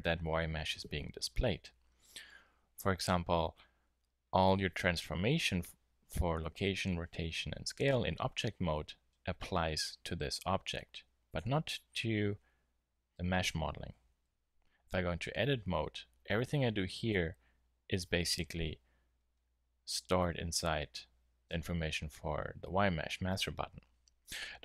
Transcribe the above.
that wire mesh is being displayed. For example, all your transformation for location, rotation, and scale in object mode applies to this object, but not to the mesh modeling. If I go into edit mode, everything I do here is basically stored inside the information for the wire mesh master button.